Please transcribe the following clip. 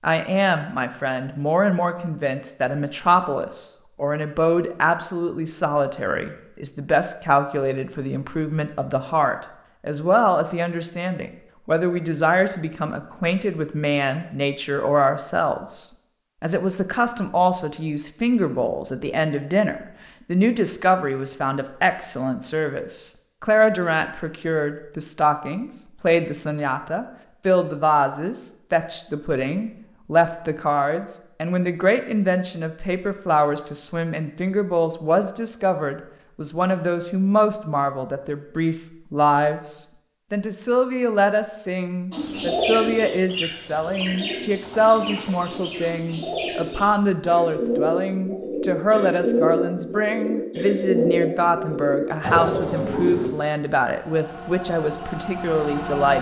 I am, my friend, more and more convinced that a metropolis, or an abode absolutely solitary, is the best calculated for the improvement of the heart, as well as the understanding, whether we desire to become acquainted with man, nature, or ourselves. As it was the custom also to use finger bowls at the end of dinner, the new discovery was found of excellent service. Clara Durrant procured the stockings, played the sonata, filled the vases, fetched the pudding, left the cards, and when the great invention of paper flowers to swim in finger bowls was discovered, was one of those who most marveled at their brief lives. Then to Sylvia let us sing, that Sylvia is excelling, she excels each mortal thing, upon the dull earth dwelling, to her let us garlands bring. Visited near Gothenburg a house with improved land about it, with which I was particularly delighted.